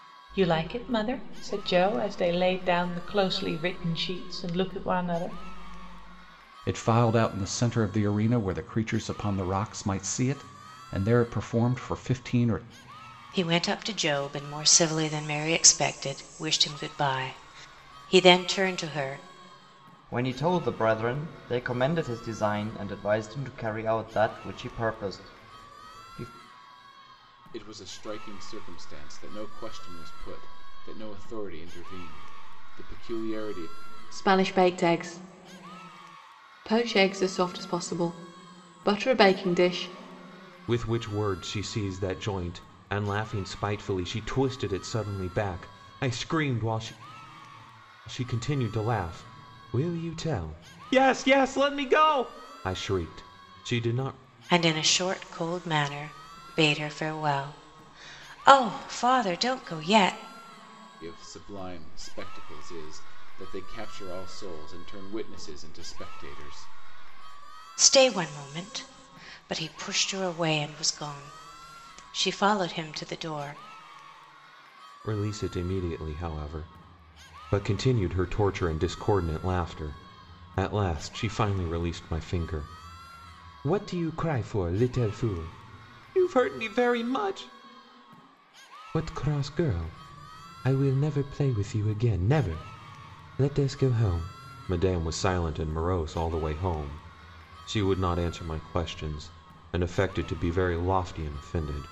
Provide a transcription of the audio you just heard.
"You like it, Mother?" said Joe, as they laid down the closely written sheets and looked at one another. It filed out in the center of the arena where the creatures upon the rocks might see it, and there it performed for 15 or... He went up to Job and more civilly than Mary expected, wished him goodbye. He then turned to her. When he told the brethren, they commended his design and advised him to carry out that which he purposed. It was a striking circumstance that no question was put, that no authority intervened. The peculiarity... Spanish baked eggs. Poach eggs as soft as possible. Butter a baking dish. With which words she seized that joint, and laughing spitefully, she twisted it suddenly back. I screamed while she continued to laugh. "Will you tell?" "Yes, yes, let me go!" I shrieked. She did not... And in a short, cold manner, bade her farewell. "Oh, Father, don't go yet!" If sublime spectacles is that they capture all souls and turn witnesses into spectators. "Stay one moment." But he pushed her away and was gone. She followed him to the door. Release it immediately, however, but continued her torture and discordant laughter. At last she finally released my finger. "What do you cry for, little fool?" "You've hurt me very much." "What cross girl! I will never play with you again, never. Let us go home." Madame was silent and morose all the way home. She would not answer my questions, and affected to be very lofty and offended.